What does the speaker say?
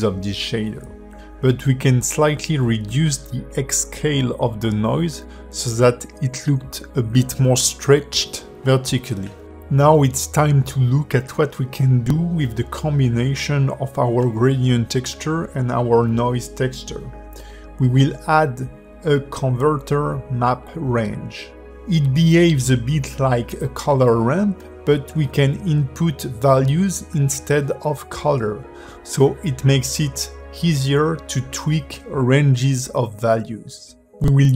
of this shader. But we can slightly reduce the X scale of the noise so that it looked a bit more stretched vertically. Now it's time to look at what we can do with the combination of our gradient texture and our noise texture. We will add a converter map range. It behaves a bit like a color ramp, but we can input values instead of color, so it makes it easier to tweak ranges of values. We will